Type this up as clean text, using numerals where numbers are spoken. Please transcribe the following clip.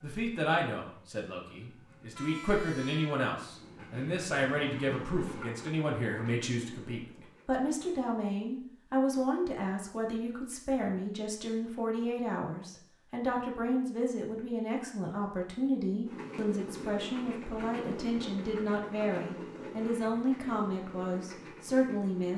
The feat that I know, said Loki, is to eat quicker than anyone else, and in this I am ready to give a proof against anyone here who may choose to compete with me. But Mr. Dalmain, I was wanting to ask whether you could spare me just during 48 hours, and Dr. Brain's visit would be an excellent opportunity. His expression of polite attention did not vary, and his only comment was, "Certainly, miss."